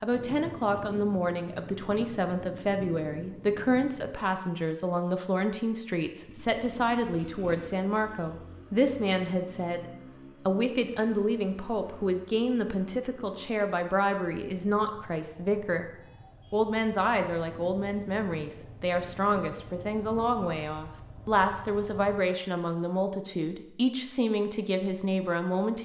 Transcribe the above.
About 10 o'clock on the morning of the 27th of February, the currents of passengers along the Florentine streets set decidedly towards San Marco. This man had said, "A wicked, unbelieving pope who has gained the pontifical chair by bribery is not Christ's vicar. Old men's eyes are like old men's memories. They are strongest for things a long way off." Last there was a vibration among the multitude, each seeming to give his neighbor a momentary